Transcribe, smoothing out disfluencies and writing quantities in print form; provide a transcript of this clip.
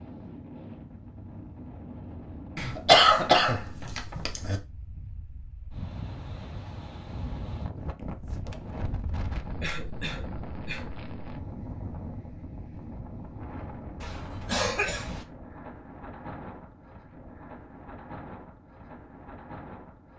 (no speech)